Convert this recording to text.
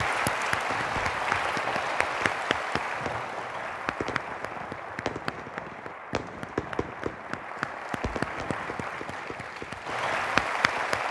(no speech)